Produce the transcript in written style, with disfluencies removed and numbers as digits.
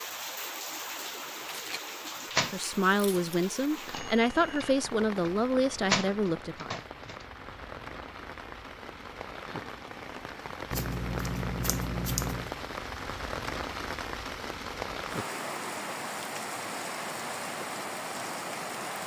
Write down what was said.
Her smile was winsome, and I thought her face one of the loveliest I had ever looked upon.